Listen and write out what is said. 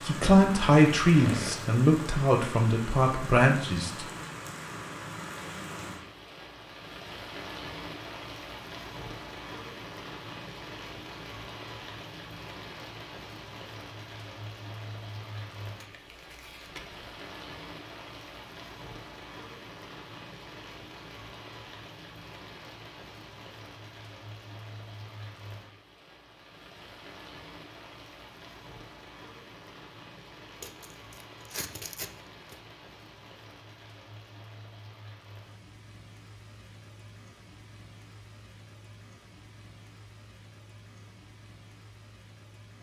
He climbed high trees and looked out from the park branches.